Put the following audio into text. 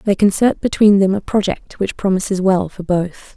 They can set between them a project which promises well for both.